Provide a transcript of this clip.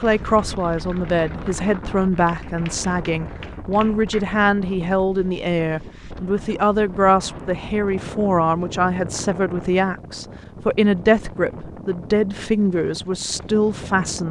lay crosswise on the bed, his head thrown back and sagging. One rigid hand he held in the air, and with the other grasped the hairy forearm which I had severed with the axe, for in a death grip the dead fingers were still fastened